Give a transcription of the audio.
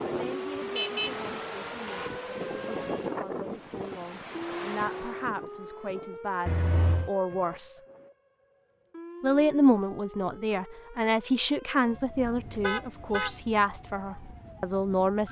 And that perhaps was quite as bad, or worse. Lily at the moment was not there, and as he shook hands with the other two, of course he asked for her. Basil nor Miss